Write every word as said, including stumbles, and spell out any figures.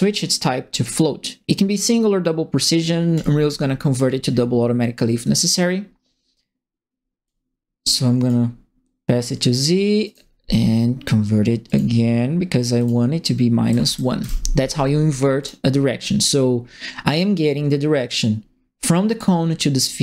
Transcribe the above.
switch its type to float. It can be single or double precision. Unreal is going to convert it to double automatically if necessary. So I'm going to pass it to Z and convert it again because I want it to be minus one. That's how you invert a direction. So I am getting the direction from the cone to the sphere